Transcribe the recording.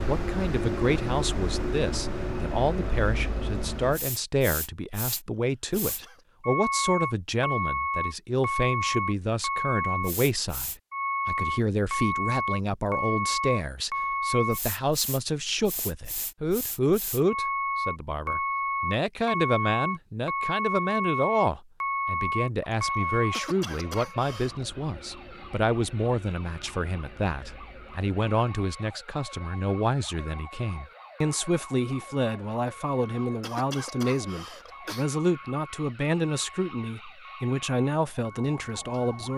What kind of a great house was this, that all the parish should start and stare to be asked the way to it? Or what sort of a gentleman that his ill fame should be thus current on the wayside? I could hear their feet rattling up our old stairs, so that the house must have shook with it. "Hoot, hoot, hoot," said the barber. "Nae kind of a man, nae kind of a man at all," and began to ask me very shrewdly what my business was. But I was more than a match for him at that, and he went on to his next customer no wiser than he came. And swiftly he fled, while I followed him in the wildest amazement, resolute not to abandon a scrutiny in which I now felt an interest all absorbing.